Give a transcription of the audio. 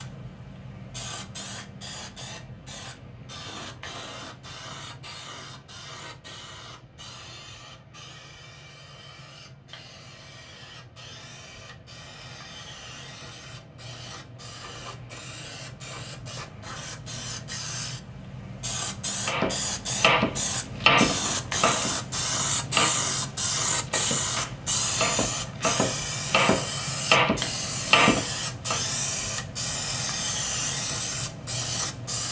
(no speech)